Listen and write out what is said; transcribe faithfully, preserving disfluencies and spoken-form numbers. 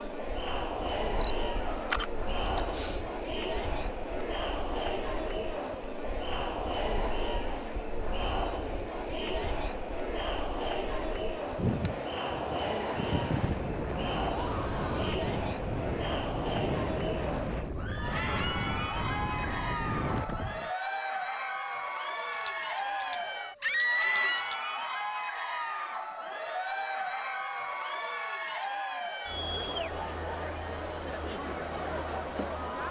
(no speech)